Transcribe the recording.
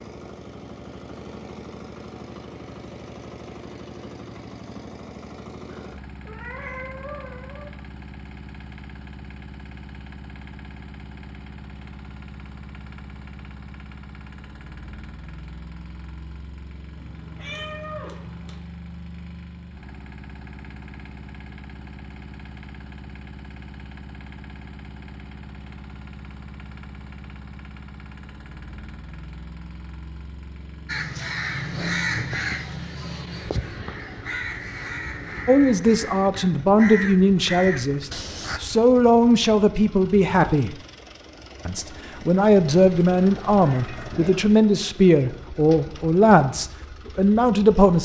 As long as this art and bond of union shall exist, so long shall the people be happy. When I observed a man in armour, with a tremendous spear, or lance, and mounted upon a